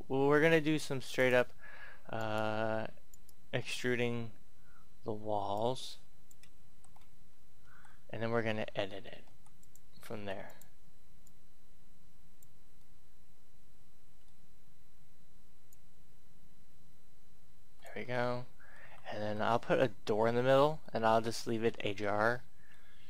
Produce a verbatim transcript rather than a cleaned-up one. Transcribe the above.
we're gonna do some straight up uh, extruding the walls, and then we're gonna edit it from there. There we go. And then I'll put a door in the middle, and I'll just leave it ajar.